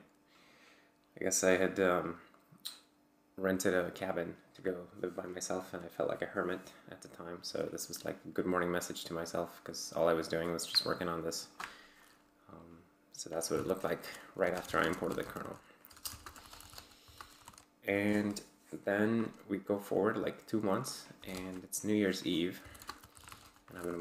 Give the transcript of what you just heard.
I guess I had rented a cabin to go live by myself, and I felt like a hermit at the time, so this was like a good morning message to myself, because all I was doing was just working on this. So that's what it looked like right after I imported the kernel. And then we go forward like 2 months, and it's New Year's Eve, and I'm in